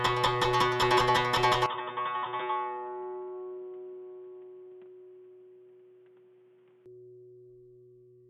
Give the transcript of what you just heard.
(no speech)